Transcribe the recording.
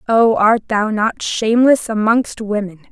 Oh, art thou not shameless amongst women?